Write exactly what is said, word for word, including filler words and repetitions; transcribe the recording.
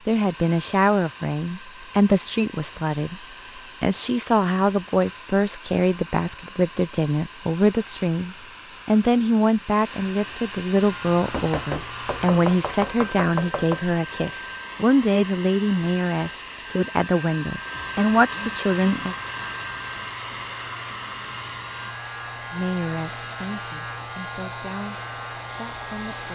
There had been a shower of rain, and the street was flooded. As she saw how the boy first carried the basket with their dinner over the stream, and then he went back and lifted the little girl over, and when he set her down, he gave her a kiss. One day the lady mayoress stood at the window and watched the children. Mayoress fainted and fell down flat on the floor.